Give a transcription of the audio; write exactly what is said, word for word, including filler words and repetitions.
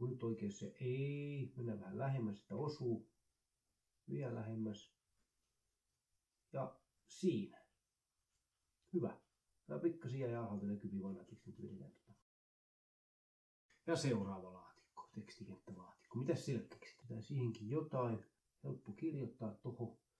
kun nyt oikein se ei, mennään vähän lähemmäs, että osuu, vielä lähemmäs. Ja siinä. Hyvä. Nämä pikkasia jauhalta näkyviä vanhat tekstit vedetään tuota. Ja seuraava laatikko, tekstikenttälaatikko. Mitäs sille keksitään? Siihenkin jotain. Helppo kirjoittaa tuohon.